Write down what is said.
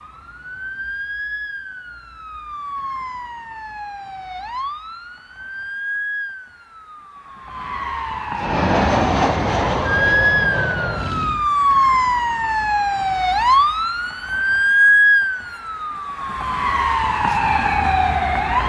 (no speech)